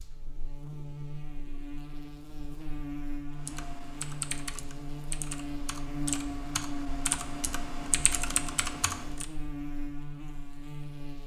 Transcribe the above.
(no speech)